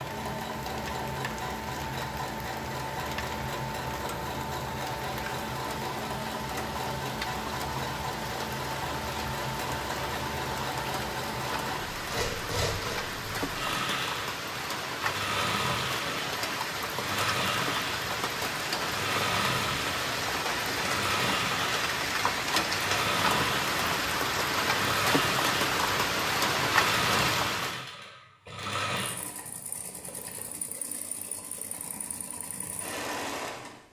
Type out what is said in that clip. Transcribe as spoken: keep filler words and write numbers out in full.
(no speech)